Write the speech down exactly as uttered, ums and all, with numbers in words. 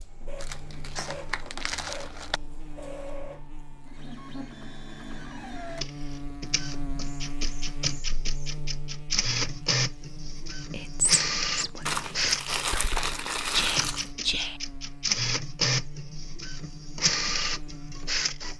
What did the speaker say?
(no speech)